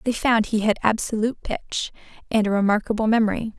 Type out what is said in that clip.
they found he had absolute pitch and a remarkable memory.